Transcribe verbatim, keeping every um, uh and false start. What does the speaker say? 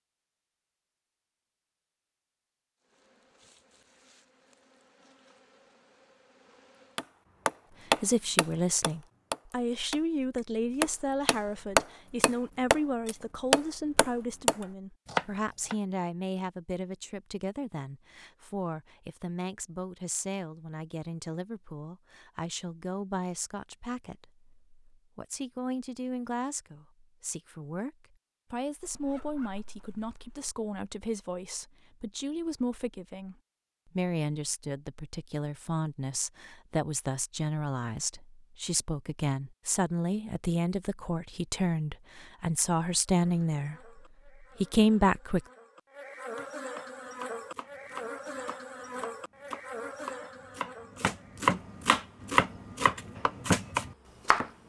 As if she were listening. I assure you that Lady Estella Hereford is known everywhere as the coldest and proudest of women. Perhaps he and I may have a bit of a trip together then, for if the Manx boat has sailed when I get into Liverpool, I shall go by a Scotch packet. What's he going to do in Glasgow? Seek for work? Try as the small boy might, he could not keep the scorn out of his voice, but Julie was more forgiving. Mary understood the particular fondness that was thus generalized. She spoke again. Suddenly, at the end of the court, he turned and saw her standing there. He came back quickly.